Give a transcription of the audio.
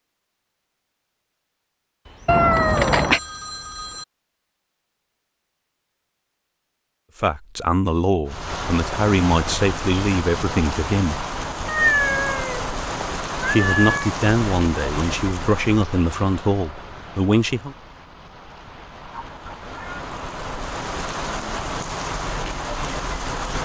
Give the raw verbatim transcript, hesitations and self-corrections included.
facts and the law, and that Harry might safely leave everything to him. She had knocked it down one day when she was brushing up in the front hall, and when she